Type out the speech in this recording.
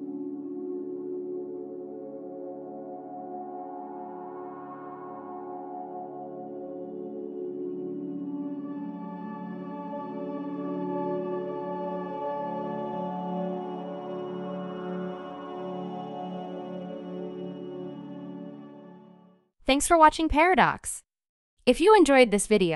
Thanks for watching Paradox. If you enjoyed this video,